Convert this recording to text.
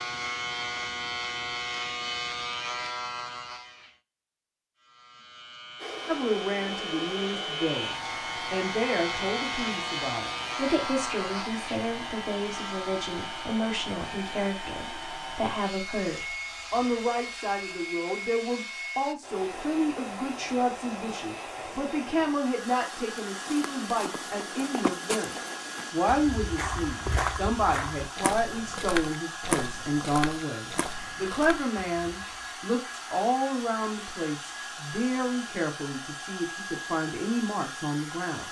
Beverly ran to the nearest village, and there told the police about it. Look at history and consider the waves of religion, emotional, and character that have occurred. On the right side of the road, there were also plenty of good shrubs and bushes, but the camera had not taken a single bite at any of them. While he was asleep, somebody had quietly stolen his purse and gone away. The clever man looked all around the place very carefully to see if he could find any marks on the ground.